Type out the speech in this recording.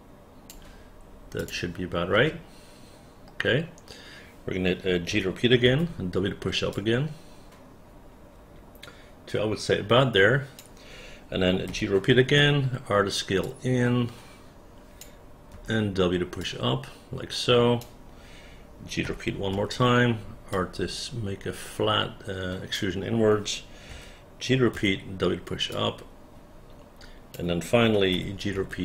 That should be about right. Okay, we're going to G to repeat again and W to push up again to, I would say, about there, and then G to repeat again, R to scale in, and W to push up like so. G to repeat one more time, R to make a flat extrusion inwards, G to repeat, W to push up, and then finally G to repeat,